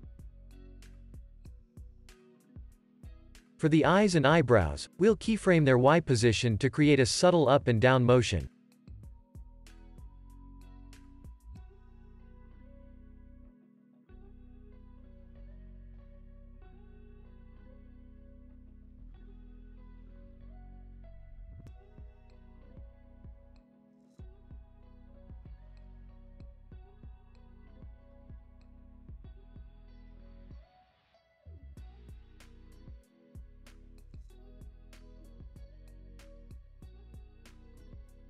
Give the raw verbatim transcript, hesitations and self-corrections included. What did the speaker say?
For the eyes and eyebrows, we'll keyframe their Y position to create a subtle up and down motion.